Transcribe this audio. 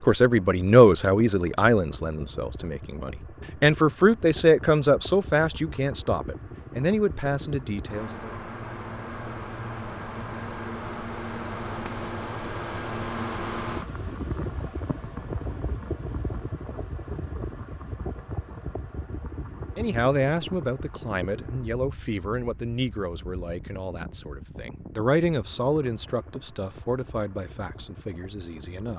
Of course, everybody knows how easily islands lend themselves to making money. And for fruit, they say it comes up so fast you can't stop it. And then he would pass into details about... Anyhow, they asked him about the climate and yellow fever and what the Negroes were like and all that sort of thing. The writing of solid, instructive stuff fortified by facts and figures is easy enough.